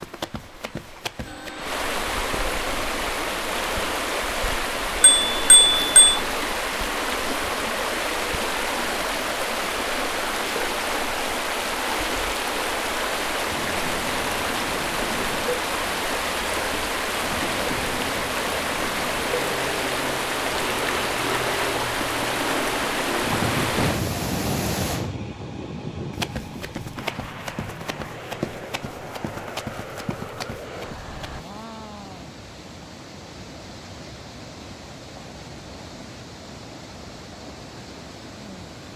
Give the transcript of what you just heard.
(no speech)